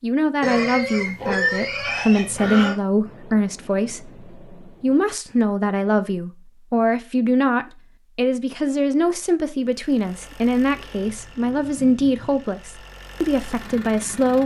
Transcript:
"You know that I love you, Margaret," Clement said in a low, earnest voice. "You must know that I love you, or if you do not, it is because there is no sympathy between us, and in that case, my love is indeed hopeless. I will be affected by a slow,